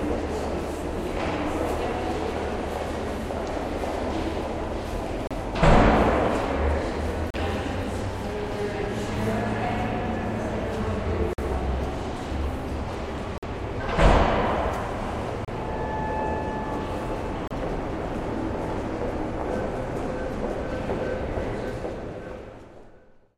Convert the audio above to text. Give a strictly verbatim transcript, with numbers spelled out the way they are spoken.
(no speech)